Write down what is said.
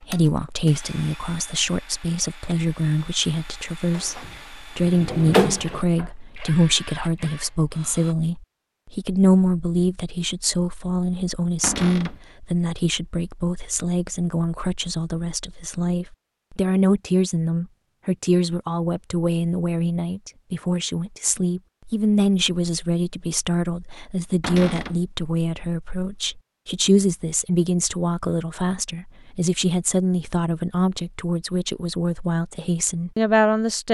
Hetty walked hastily across the short space of pleasure ground which she had to traverse, dreading to meet Mr. Craig, to whom she could hardly have spoken civilly. He could no more believe that he should so fall in his own esteem than that he should break both his legs and go on crutches all the rest of his life. There are no tears in them. Her tears were all wept away in the weary night, before she went to sleep. Even then she was as ready to be startled as the deer that leaped away at her approach. She chooses this and begins to walk a little faster, as if she had suddenly thought of an object towards which it was worthwhile to hasten. About on the